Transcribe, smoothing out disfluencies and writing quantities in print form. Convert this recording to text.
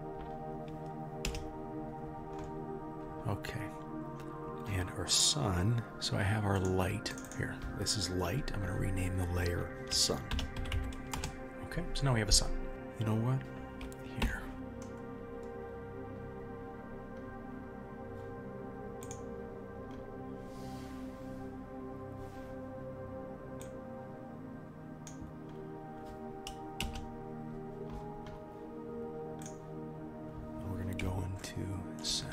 Okay. And our sun. So I have our light here. This is light. I'm going to rename the layer sun. Okay, so now we have a sun. You know what? Here. We're going to go into center.